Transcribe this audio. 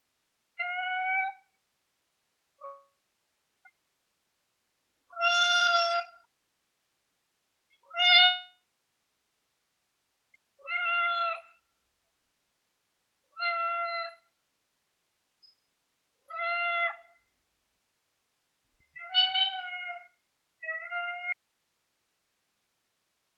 (no speech)